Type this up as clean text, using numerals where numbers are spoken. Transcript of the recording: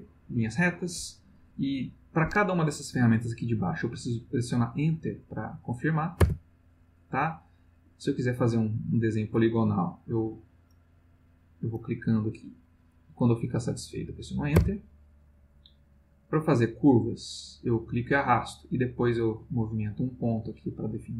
linhas retas. E para cada uma dessas ferramentas aqui de baixo, eu preciso pressionar Enter para confirmar. Tá? Se eu quiser fazer um desenho poligonal, eu vou clicando aqui. Quando eu ficar satisfeito, eu pressiono Enter. Para fazer curvas, eu clico e arrasto. E depois eu movimento um ponto aqui para definir